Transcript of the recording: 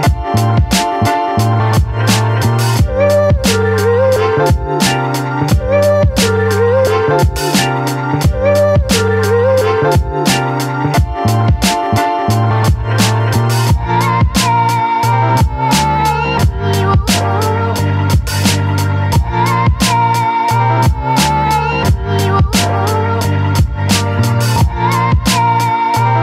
(no speech)